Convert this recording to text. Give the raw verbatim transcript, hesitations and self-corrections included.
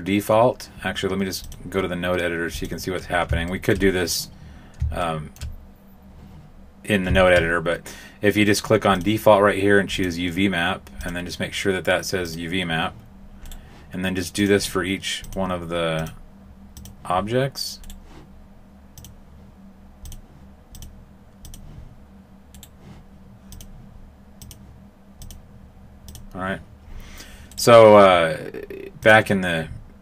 default. Actually, let me just go to the node editor so you can see what's happening. We could do this um, in the node editor, but if you just click on default right here and choose U V map, and then just make sure that that says U V map, and then just do this for each one of the objects. All right. So uh, back in the